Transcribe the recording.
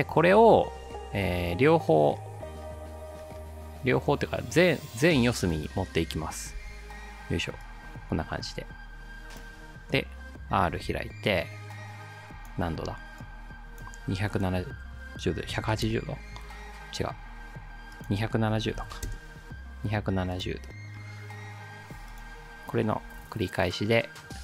これを、両方っていうか全四隅に持っていきます。よいしょ。こんな感じで。で、R 開いて、何度だ ?270 度、180度違う。270度か。270度。これの繰り返しで